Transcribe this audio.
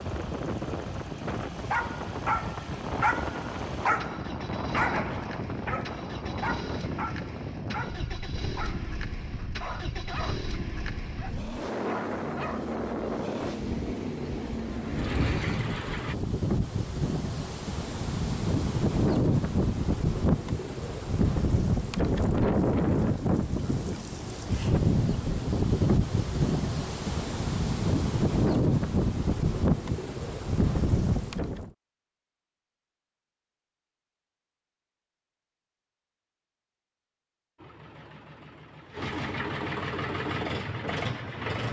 (no speech)